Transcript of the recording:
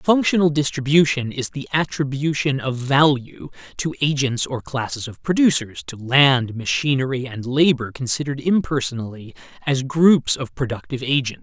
Functional distribution is the attribution of value to agents or classes of producers, to land, machinery, and labor considered impersonally as groups of productive agents.